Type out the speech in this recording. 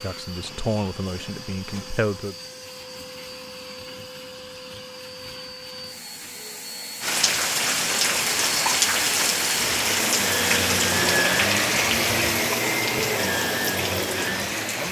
Jackson was torn with emotion at being compelled to...